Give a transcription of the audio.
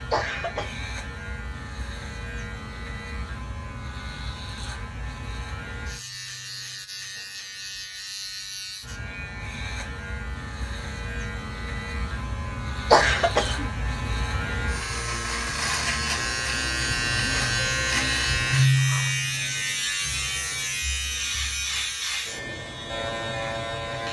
(no speech)